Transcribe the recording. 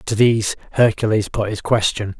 To these, Hercules put his question,